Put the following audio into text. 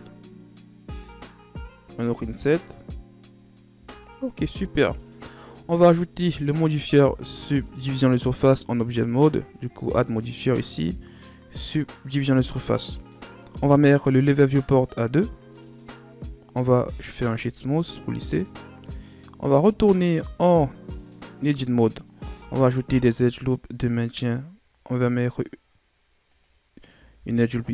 Un autre inset. Ok, super. On va ajouter le modifier subdivision de surface en objet mode. Du coup, add modifier ici. Subdivision de surface. On va mettre le level viewport à 2. On va faire un sheet smooth pour lisser. On va retourner en edit mode. On va ajouter des edge loops de maintien. On va mettre une edge loop